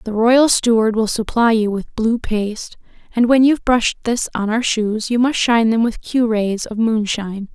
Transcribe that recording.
The royal steward will supply you with blue paste, and when you've brushed this on our shoes, you must shine them with curays of moonshine.